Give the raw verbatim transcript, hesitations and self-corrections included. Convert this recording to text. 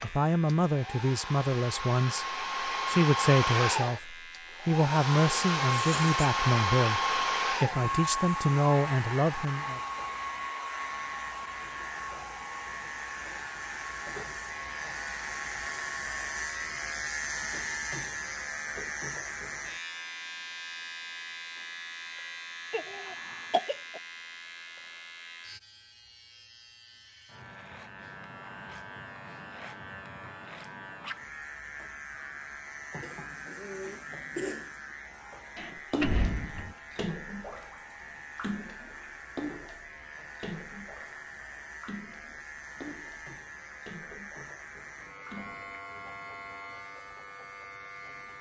If I am a mother to these motherless ones, she would say to herself, He will have mercy and give me back my boy, if I teach them to know and love him.